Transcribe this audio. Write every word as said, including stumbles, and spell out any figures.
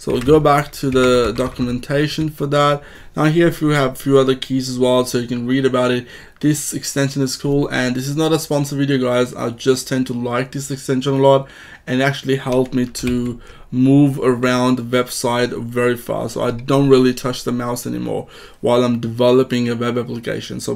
So we'll go back to the documentation for that. Now here if you have a few other keys as well, so you can read about it. This extension is cool, and this is not a sponsor video, guys. I just tend to like this extension a lot, and it actually helped me to move around the website very fast. So I don't really touch the mouse anymore while I'm developing a web application. So